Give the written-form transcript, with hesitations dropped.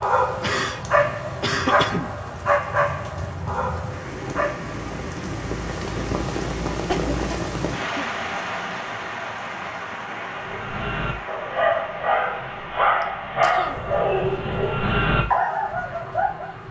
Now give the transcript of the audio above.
(no speech)